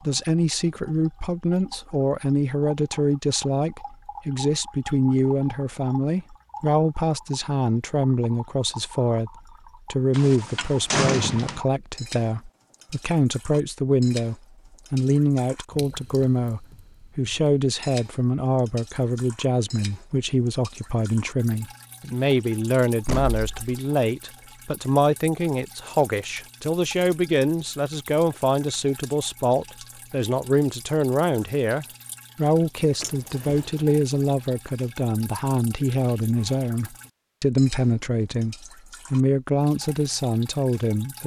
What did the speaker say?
Does any secret repugnance or any hereditary dislike exist between you and her family? Raoul passed his hand trembling across his forehead to remove the perspiration that collected there. The Count approached the window and, leaning out, called to Grimaud, who showed his head from an arbour covered with jasmine, which he was occupied in trimming. It may be learned manners to be late, but to my thinking it's hoggish. Till the show begins, let us go and find a suitable spot. There's not room to turn round here. Raoul kissed as devotedly as a lover could have done the hand he held in his own. Did them penetrating. A mere glance at his son told him